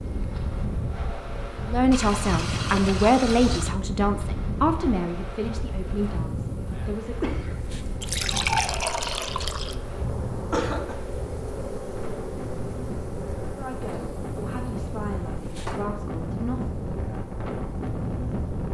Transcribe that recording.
Learn it ourselves, and we'll wear the ladies out to dancing. After Mary had finished the opening dance, there was a... Before I go, I'll have you spy on us, rascal, do not...